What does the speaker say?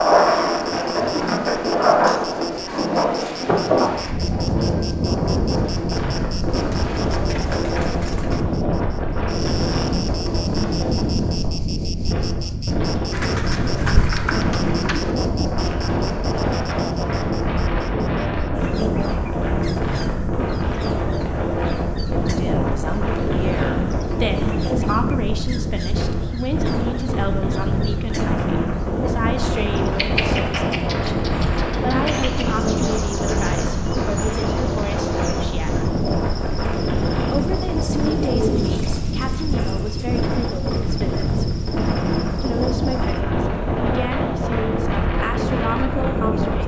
Tim was out of the air. Then, his operations finished, he went and leaned his elbows on the beacon trophy, his eyes straying over the sophistication. "But I hope an opportunity would arise for a visit to the forest of Oceania." Over the ensuing days and weeks, Captain Nemo was very frugal in his visits. Close by Python, he began a series of astronomical observations